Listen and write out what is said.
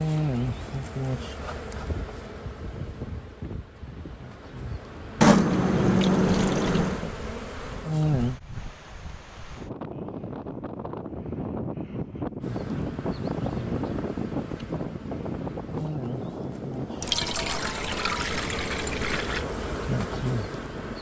(no speech)